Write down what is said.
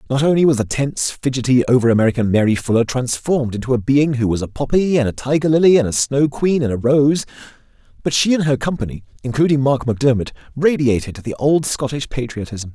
Not only was the tense, fidgety, over-American Mary Fuller transformed into a being who was a poppy and a tiger lily and a snow queen and a rose, but she and her company, including Mark McDermott, radiated the old Scottish patriotism.